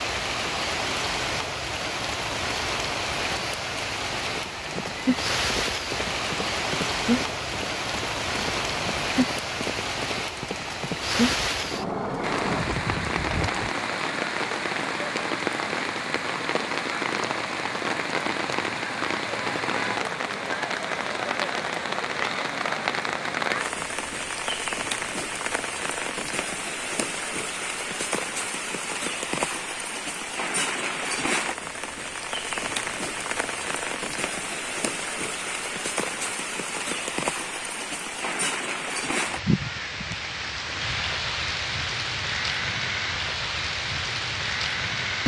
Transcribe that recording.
(no speech)